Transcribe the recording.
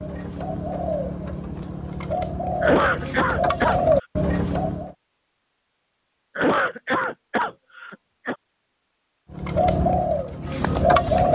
(no speech)